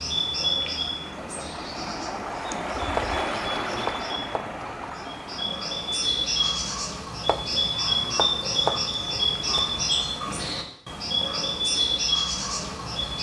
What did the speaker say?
(no speech)